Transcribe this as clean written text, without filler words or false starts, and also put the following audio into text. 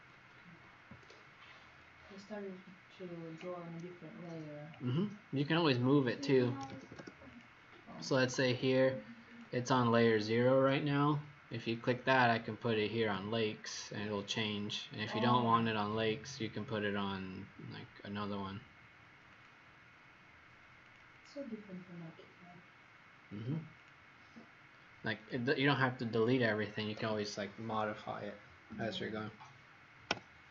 It started to draw on a different layer. You can always move it too. So let's say here it's on layer 0 right now. If you click that, I can put it here on lakes and it'll change. And if you don't want it on lakes, you can put it on like another one. So different from like you don't have to delete everything. You can always like modify it as you're going.